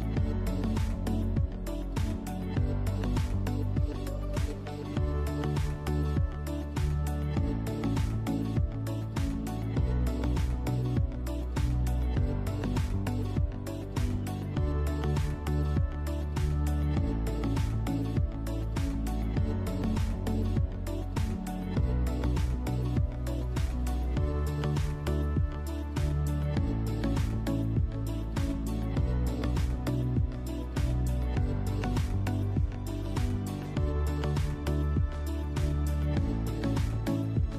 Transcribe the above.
(no speech)